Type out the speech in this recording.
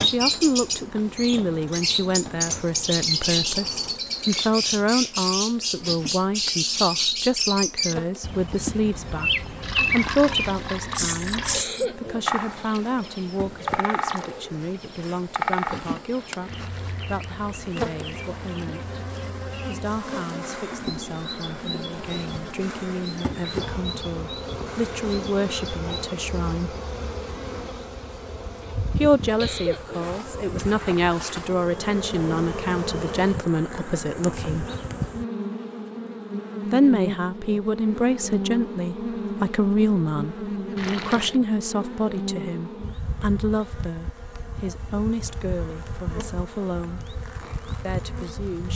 She often looked at them dreamily when she went there for a certain purpose, and felt her own arms that were white and soft just like hers with the sleeves back, and thought about those times because she had found out in Walker's pronouncing dictionary that belonged to Grandpapa Giltrap about the halcyon days what they meant. His dark eyes fixed themselves on her again, drinking in her every contour, literally worshipping at her shrine. Pure jealousy, of course. It was nothing else to draw attention on account of the gentleman opposite looking. Then mayhap he would embrace her gently, like a real man, crushing her soft body to him, and love her, his ownest girlie, for herself alone. Fair to presume